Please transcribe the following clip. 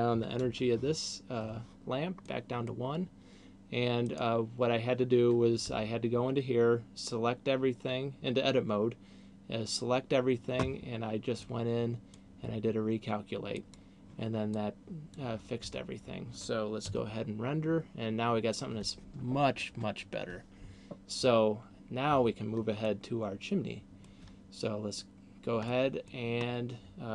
down the energy of this lamp back down to 1. And what I had to do was I had to go into here, select everything, into edit mode, select everything, and I just went in and I did a recalculate. And then that fixed everything. So let's go ahead and render, and now we got something that's much, much better. So now we can move ahead to our chimney. So let's go ahead and